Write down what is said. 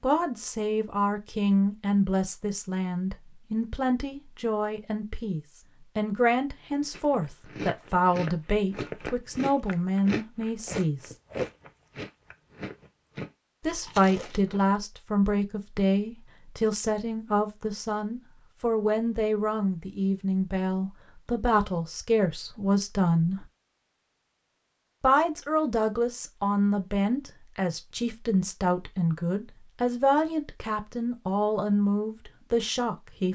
God save our king, and bless this land In plenty, joy, and peace; And grant henceforth that foul debate 'Twixt noble men may cease. This fight did last from break of day Till setting of the sun, For when they rung the evening bell The battle scarce was done. Bides Earl Douglas on the bent As chieftain stout and good, As valiant captain all unmoved The shock he